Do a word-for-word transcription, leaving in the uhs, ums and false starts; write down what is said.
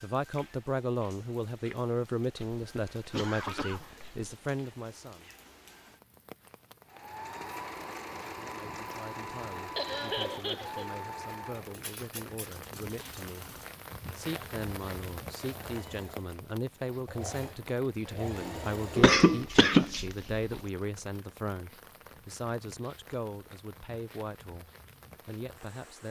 The Viscount de Bragelonne, who will have the honour of remitting this letter to your Majesty, is the friend of my son. In case your Majesty may have some verbal or written order to remit to me. Seek then, my lord, seek these gentlemen, and if they will consent to go with you to England, I will give to each a duchy the day that we reascend the throne, besides as much gold as would pave Whitehall, and yet perhaps there